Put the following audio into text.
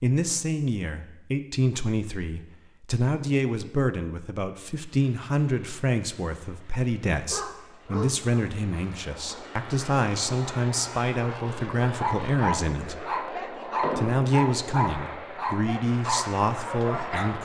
In this same year, 1823, Thénardier was burdened with about 1,500 francs worth of petty debts, and this rendered him anxious. Practiced eyes sometimes spied out orthographical errors in it. Thénardier was cunning, greedy, slothful, and